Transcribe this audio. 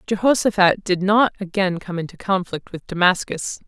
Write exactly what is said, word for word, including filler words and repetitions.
Jehoshaphat did not again come into conflict with Damascus.